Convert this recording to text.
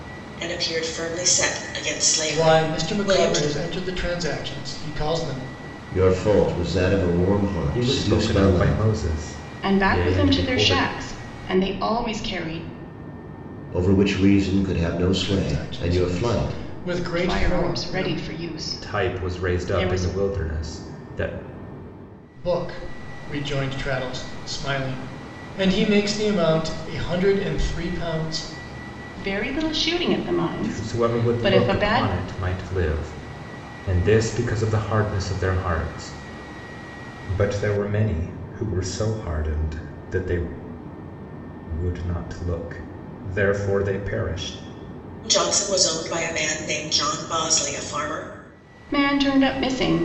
and appeared firmly set against slavery. Why, Mr. McCarver has entered the transactions. He calls them. Your fault was that of a warm heart. He was spoken of by Moses. And back with them to their shacks, and they always carried. Over which reason could have no sway, and your flight. With great firearms ready for use. Type was raised up in the wilderness. That book, rejoined Traddles, smiling. And he makes the amount 103 pounds. Very little shooting at the mines. Whoever would look upon it might live, and this because of the hardness of their hearts. But there were many who were so hardened that they would not look. Therefore they perished. Johnson was owned by a man named John Bosley, a farmer. Man turned up missing